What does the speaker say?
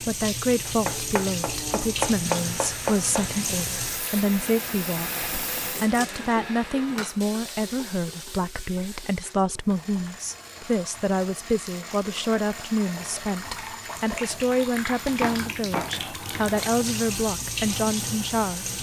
But that great vault below, with its memories, was second order, and then safely walked. And after that nothing was more ever heard of Blackbeard and his lost Mohunes. This that I was busy while the short afternoon was spent, and the story went up and down the village, how that Elzevir Block and John Pinchard